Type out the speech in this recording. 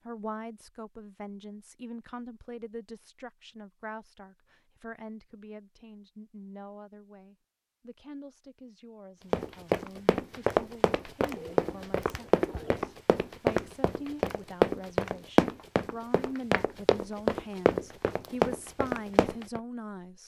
Her wide scope of vengeance even contemplated the destruction of Graustark if her end could be obtained no other way. The candlestick is yours, Miss Calhoun, if you will repay me for my sacrifice. By accepting it without reservation, drawing the net with his own hands, he was spying with his own eyes